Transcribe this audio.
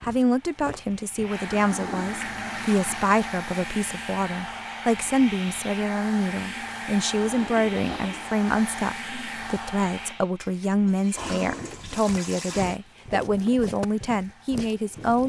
Having looked about him to see where the damsel was, he espied her above a piece of water, like sunbeams threaded on a needle, and she was embroidering on a frame unstuck the threads of which were young men's hair. Told me the other day that when he was only 10, he made his own